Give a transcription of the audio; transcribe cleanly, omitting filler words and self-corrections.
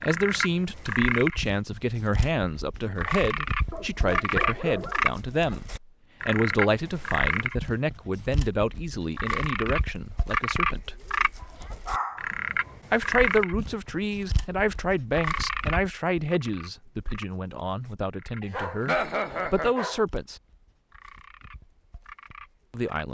As there seemed to be no chance of getting her hands up to her head, she tried to get her head down to them, and was delighted to find that her neck would bend about easily in any direction, like a serpent. "I've tried the roots of trees, and I've tried banks, and I've tried hedges," the pigeon went on, without attending to her, "but those serpents of the island